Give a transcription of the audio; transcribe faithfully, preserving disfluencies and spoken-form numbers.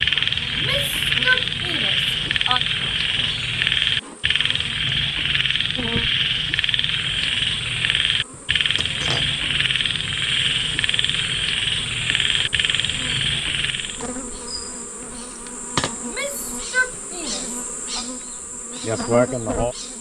Mister Penis. Uh Mister Penis. Yes, working the whole.